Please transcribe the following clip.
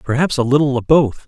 Perhaps a little of both.